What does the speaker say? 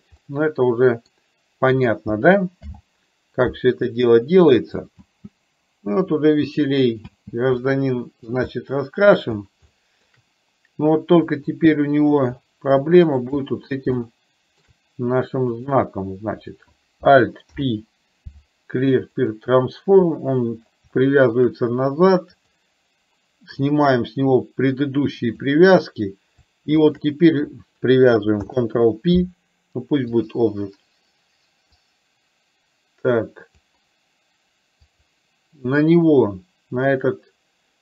Но это уже понятно, да? Как все это дело делается. Ну, вот уже веселей. Гражданин, значит, раскрашен. Но вот только теперь у него проблема будет вот с этим нашим знаком. Значит, Alt-P Clear Peer Transform. Он привязывается назад. Снимаем с него предыдущие привязки. И вот теперь привязываем Ctrl-P. Ну пусть будет Object. Так. На него, на этот